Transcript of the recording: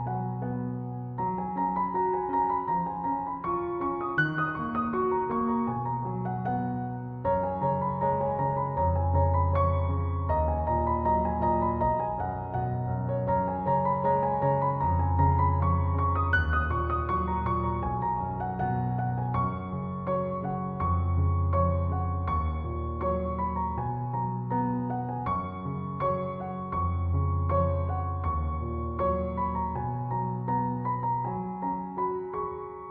(no speech)